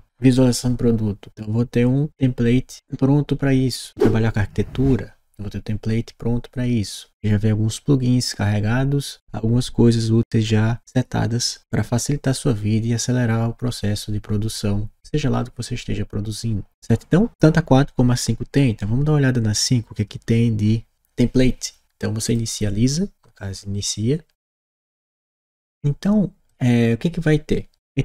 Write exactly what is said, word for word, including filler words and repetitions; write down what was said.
visualização de produto. Então, eu vou ter um template pronto para isso. Trabalhar com arquitetura, eu vou ter um template pronto para isso. Já vem alguns plugins carregados, algumas coisas úteis já setadas para facilitar a sua vida e acelerar o processo de produção, seja lá do que você esteja produzindo, certo? Então, tanto a quatro como a cinco tem. Então, vamos dar uma olhada na cinco, o que é que tem de template. Então, você inicializa, no caso, inicia. Então, é, o que é que vai ter?